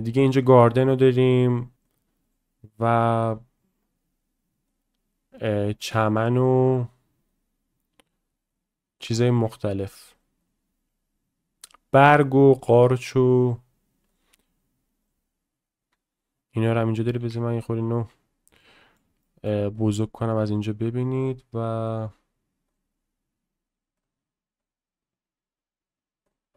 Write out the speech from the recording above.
دیگه اینجا گاردن رو داریم و چمن و چیزای مختلف، برگ و قارچ و اینا رو هم اینجا داری. بذار من این خورده اینو بزرگ کنم از اینجا ببینید و